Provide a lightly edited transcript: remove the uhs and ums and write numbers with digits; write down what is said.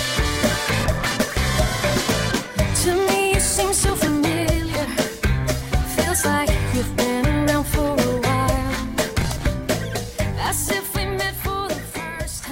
(no speech)